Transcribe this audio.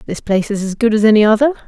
This place is as good as any other.